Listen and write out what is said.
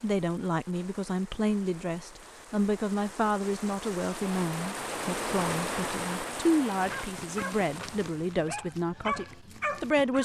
They don't like me because I'm plainly dressed, and because my father is not a wealthy man," said Florence bitterly. 2 large pieces of bread, liberally dosed with narcotic. The bread was